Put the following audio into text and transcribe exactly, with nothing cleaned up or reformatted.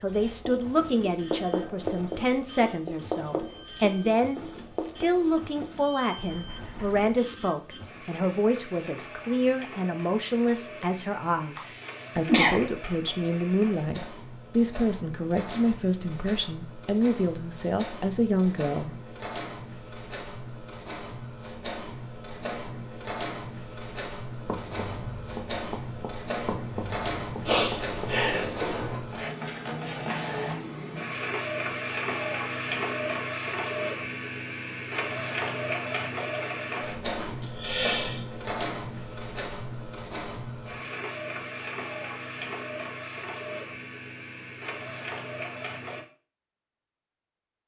They stood looking at each other for some ten seconds or so, and then, still looking full at him, Miranda spoke, and her voice was as clear and emotionless as her eyes. As the boat approached me in the moonlight, this person corrected my first impression and revealed herself as a young girl.